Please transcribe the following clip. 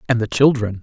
and the children.